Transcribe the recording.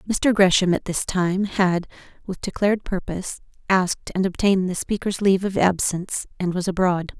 Mr. Gresham at this time had, with declared purpose, asked and obtained the Speaker's leave of absence, and was abroad.